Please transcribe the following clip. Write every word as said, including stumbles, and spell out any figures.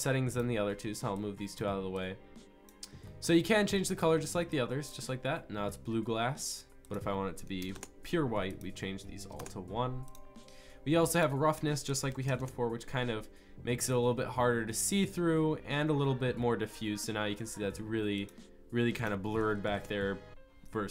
settings than the other two, so I'll move these two out of the way. So you can change the color just like the others, just like that. Now it's blue glass, but if I want it to be pure white, we change these all to one. We also have roughness, just like we had before, which kind of makes it a little bit harder to see through and a little bit more diffuse. So now you can see that's really, really kind of blurred back there